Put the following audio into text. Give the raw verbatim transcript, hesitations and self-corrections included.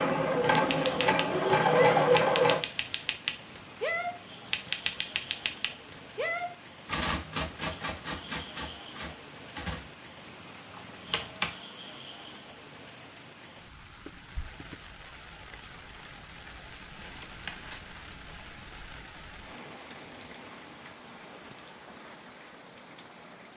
(no speech)